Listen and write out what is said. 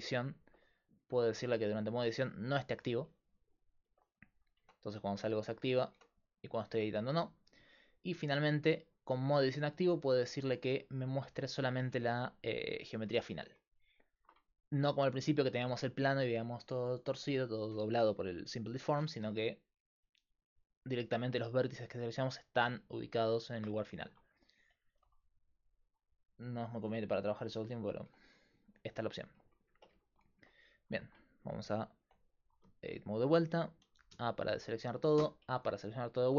edición, puedo decirle que durante modo edición no esté activo. Entonces cuando salgo se activa y cuando estoy editando no. Y finalmente con modo edición activo puedo decirle que me muestre solamente la geometría final. No como al principio que teníamos el plano y veíamos todo torcido, todo doblado por el Simple Deform, sino que directamente los vértices que seleccionamos están ubicados en el lugar final. No es muy conveniente para trabajar eso último, pero esta es la opción. Bien, vamos a Edit Mode de vuelta. A para seleccionar todo, A para seleccionar todo de vuelta.